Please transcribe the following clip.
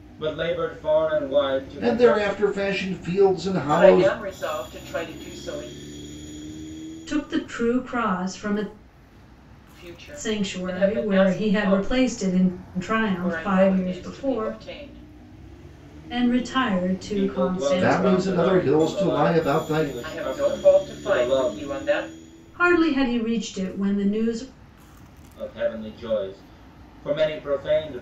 but labored far and wide to... And thereafter fashioned fields and hollows. I am resolved to try to do so. Took the true cross from its sanctuary, where he had replaced it in triumph 5 years before, and retired to Constantinople. Valleys and other hills to lie about thy... I have no fault to find with you on that. Hardly had he reached it when the news of heavenly joys, for many profaned